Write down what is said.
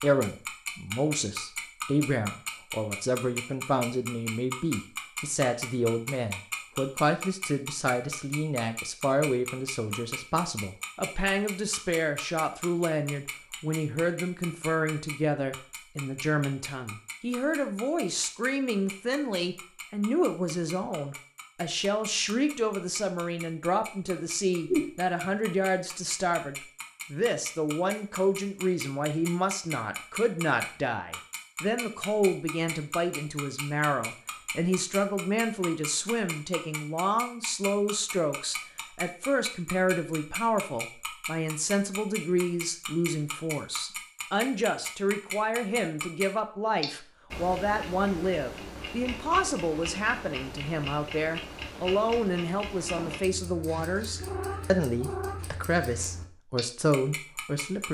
Aaron, Moses, Abraham, or whatever your confounded name may be, he said to the old man, who had quietly stood beside his lean nag as far away from the soldiers as possible. A pang of despair shot through Lanyard when he heard them conferring together in the German tongue. He heard a voice screaming thinly and knew it was his own. A shell shrieked over the submarine and dropped into the sea, not 100 yards to starboard. This, the one cogent reason why he must not, could not die. Then the cold began to bite into his marrow, and he struggled manfully to swim, taking long, slow strokes, at first comparatively powerful, by insensible degrees losing force. Unjust to require him to give up life while that one lived. The impossible was happening to him out there, alone and helpless on the face of the waters. Suddenly, a crevice, or stone, or slippery